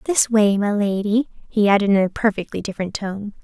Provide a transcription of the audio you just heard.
This way, my lady," he added in a perfectly different tone.